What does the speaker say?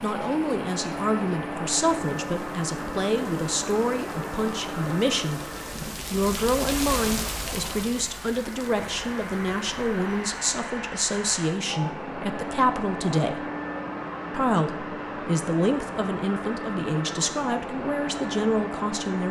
not only as an argument for suffrage, but as a play with a story, a punch, and a mission. Your Girl and Mine is produced under the direction of the National Women's Suffrage Association at the Capitol today. Child is the length of an infant of the age described and wears the general costume